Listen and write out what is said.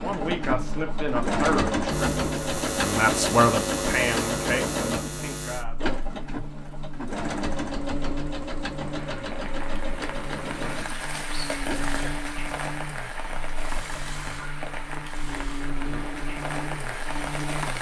1 week I slipped in a third. And that's where the pancake and the pink eye.